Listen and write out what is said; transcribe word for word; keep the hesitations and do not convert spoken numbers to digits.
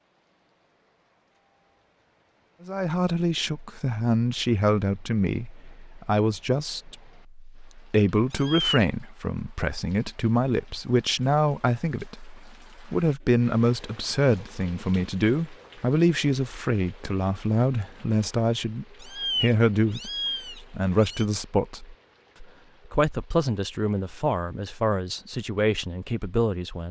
As I heartily shook the hand she held out to me, I was just able to refrain from pressing it to my lips, which, now I think of it, would have been a most absurd thing for me to do. I believe she is afraid to laugh loud, lest I should hear her do it, and rush to the spot. Quite the pleasantest room in the farm as far as situation and capabilities went.